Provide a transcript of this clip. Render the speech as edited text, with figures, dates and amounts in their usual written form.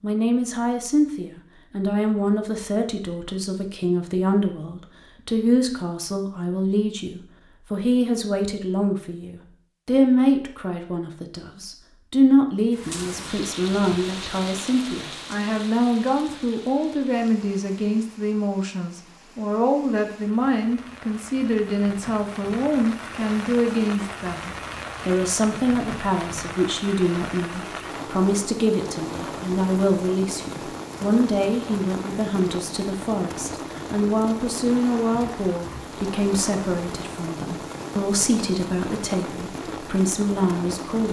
My name is Hyacinthia, and I am one of the 30 daughters of a king of the underworld, to whose castle I will lead you, for he has waited long for you." "Dear mate," cried one of the doves, "do not leave me as Prince Milan left Hyacinthia. I have now gone through all the remedies against the emotions, or all that the mind, considered in itself alone, can do against them. There is something at the palace of which you do not know. Promise to give it to me, and I will release you." One day he went with the hunters to the forest, and while pursuing a wild boar, became separated from them. All seated about the table, Prince Milan was called